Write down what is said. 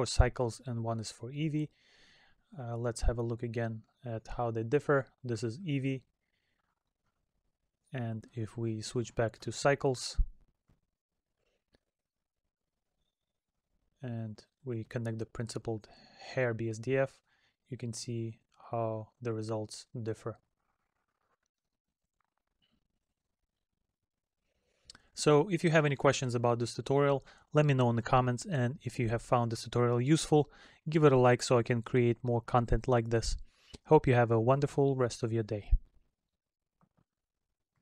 for cycles and one is for EV. Let's have a look again at how they differ. This is EV, and if we switch back to cycles and we connect the principled hair BSDF, you can see how the results differ. So if you have any questions about this tutorial, let me know in the comments, and if you have found this tutorial useful, give it a like so I can create more content like this. Hope you have a wonderful rest of your day.